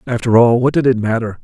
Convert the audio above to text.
After all, what did it matter?